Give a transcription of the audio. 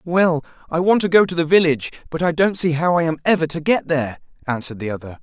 "Well, I want to go to the village, but I don't see how I am ever to get there," answered the other.